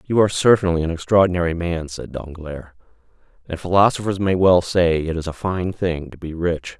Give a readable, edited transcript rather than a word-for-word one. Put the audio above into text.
"You are certainly an extraordinary man," said Danglars, "and philosophers may well say it is a fine thing to be rich."